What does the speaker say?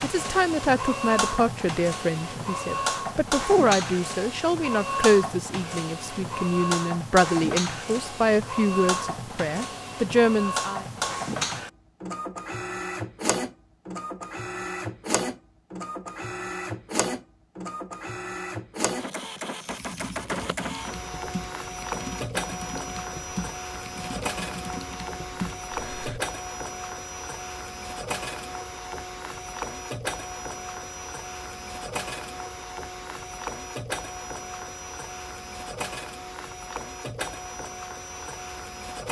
"It is time that I took my departure, dear friend," he said. "But before I do so, shall we not close this evening of sweet communion and brotherly intercourse by a few words of prayer?" The German's eye.